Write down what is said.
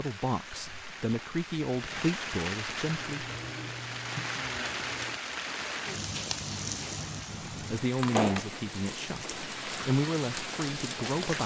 little box. Then the creaky old cleat door was gently... as the only means of keeping it shut, and we were left free to grope about